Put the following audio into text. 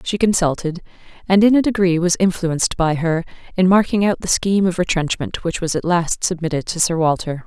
She consulted, and in a degree was influenced by her in marking out the scheme of retrenchment which was at last submitted to Sir Walter.